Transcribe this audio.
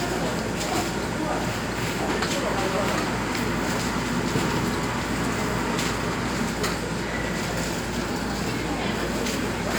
(no speech)